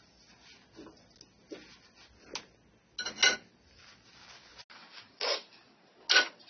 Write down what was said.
(no speech)